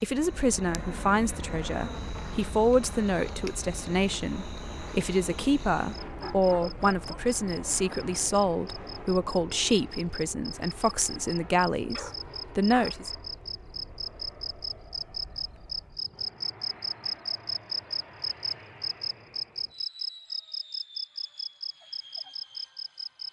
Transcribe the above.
If it is a prisoner who finds the treasure, he forwards the note to its destination. If it is a keeper, or one of the prisoners secretly sold, who are called sheep in prisons and foxes in the galleys, the note is...